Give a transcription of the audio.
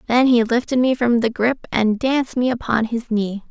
Then he lifted me from the grip and danced me upon his knee.